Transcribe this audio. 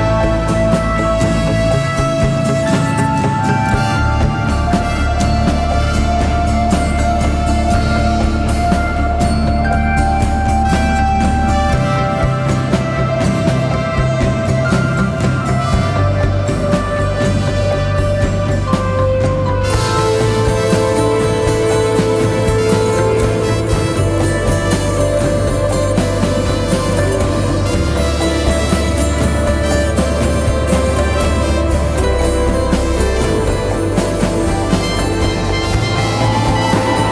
(no speech)